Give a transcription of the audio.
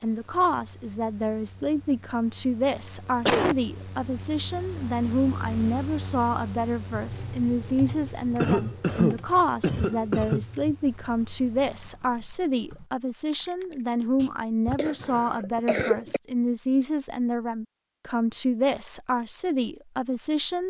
And the cause is that there is lately come to this, our city, a physician than whom I never saw a better versed in diseases and their remedies. And the cause is that there is lately come to this, our city, a physician than whom I never saw a better versed in diseases and their remedies. Come to this, our city, a physician